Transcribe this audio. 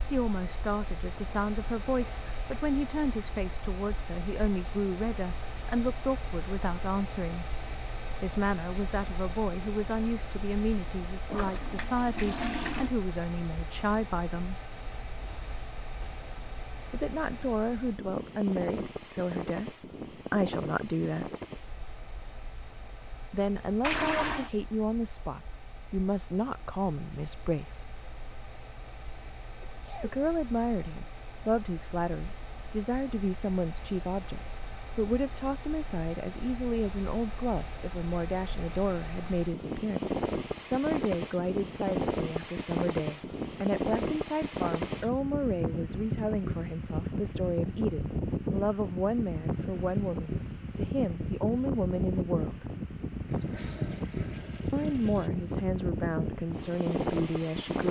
He almost started at the sound of her voice, but when he turned his face towards her he only grew redder, and looked awkward without answering. His manner was that of a boy who was unused to the amenities of polite society, and who was only made shy by them. "Is it not Dora who dwelt unmarried till her death? I shall not do that." "Then, unless I am to hate you on the spot, you must not call me Miss Brace." The girl admired him, loved his flattery, desired to be someone's chief object, but would have tossed him aside as easily as an old glove if a more dashing adorer had made his appearance. Summer day glided silently after summer day, and at Brackenside Farm Earle Moray was retelling for himself the story of Edith, the love of one man for one woman, to him the only woman in the world. More and more his hands were bound concerning the beauty as she grew